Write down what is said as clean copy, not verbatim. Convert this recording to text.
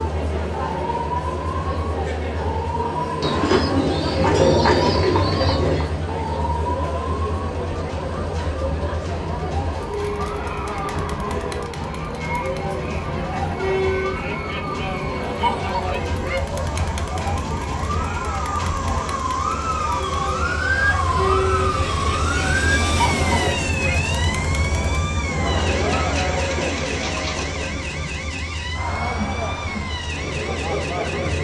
(no speech)